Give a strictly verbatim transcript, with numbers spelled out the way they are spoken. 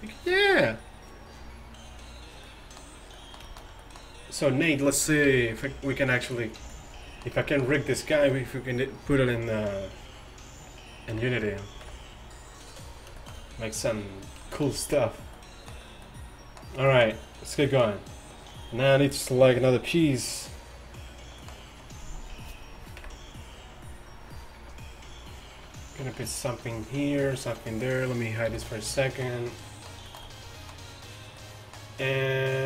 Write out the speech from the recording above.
Yeah. So Nate, let's see if we can actually, if I can rig this guy, if we can put it in uh, in Unity, make some cool stuff. All right, let's get going. Now I need to select another piece. Gonna put something here, something there. Let me hide this for a second. And